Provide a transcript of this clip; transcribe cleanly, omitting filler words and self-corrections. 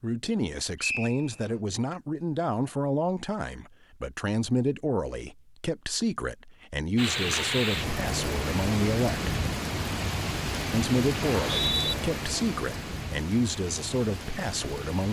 Rutinius explains that it was not written down for a long time, but transmitted orally, kept secret, and used as a sort of password among the elect. Transmitted orally, kept secret, and used as a sort of password among